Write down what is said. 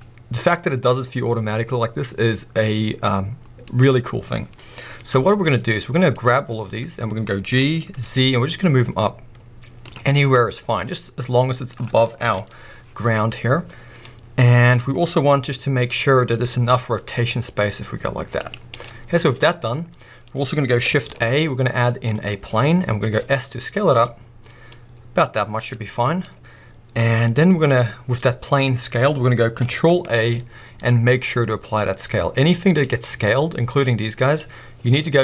The fact that it does it for you automatically like this is a really cool thing. So what we're going to do is we're going to grab all of these and we're going to go G, Z, and we're just going to move them up. Anywhere is fine, just as long as it's above our ground here. And we also want just to make sure that there's enough rotation space if we go like that. Okay, so with that done, we're also going to go Shift A, we're going to add in a plane, and we're going to go S to scale it up. About that much should be fine. And then we're going to, with that plane scaled, we're going to go Control A and make sure to apply that scale. Anything that gets scaled, including these guys, you need to go